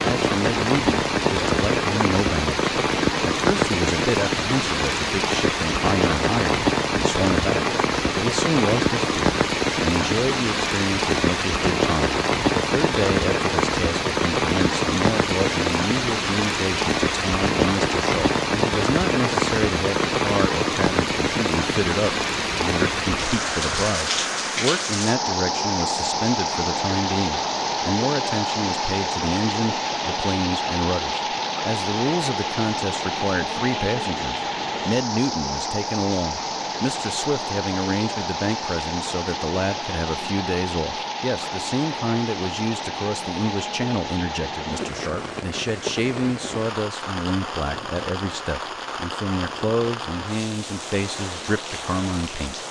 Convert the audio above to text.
As for Ned Luby, it was right on the no-brainer. At first he was a bit apprehensive as the big ship went higher and higher and swung about, but he soon lost his fear and enjoyed the experience of nature's good time. The third day after this task had been commenced, the mail brought an unusual communication to Tom and Mr. Sharp. As it was not necessary to have the car or cabin completely fitted up in order to compete for the prize, work in that direction was suspended for the time being, and more attention was paid to the engine, the planes, and rudders. As the rules of the contest required 3 passengers, Ned Newton was taken along, Mr. Swift having arranged with the bank president so that the lad could have a few days off. Yes, the same kind that was used to cross the English Channel, interjected Mr. Sharp. They shed shavings, sawdust, and lampblack at every step, and from their clothes and hands and faces dripped the carmine paint.